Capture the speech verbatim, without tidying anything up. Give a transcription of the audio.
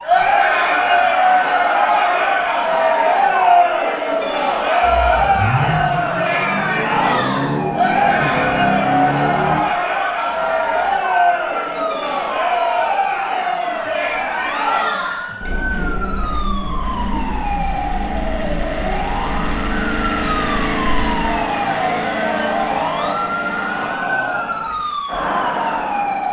(no speech)